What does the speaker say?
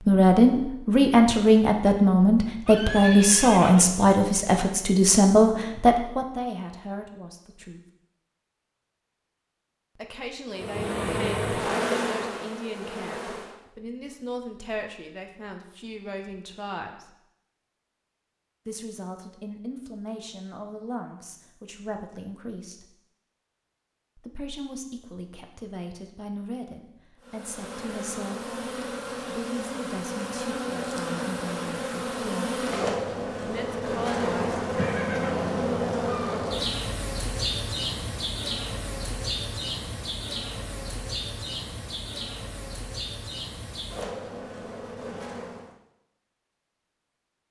Nureddin, re-entering at that moment, they plainly saw, in spite of his efforts to dissemble, that what they had heard was the truth. Occasionally they encountered a deserted Indian camp, but in this northern territory they found few roving tribes. This resulted in inflammation of the lungs, which rapidly increased. The Persian was equally captivated by Nureddin and said to herself, "This is the best material time in the let's colonize."